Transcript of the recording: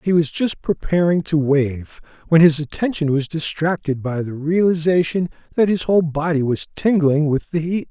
He was just preparing to wave when his attention was distracted by the realization that his whole body was tingling with the heat.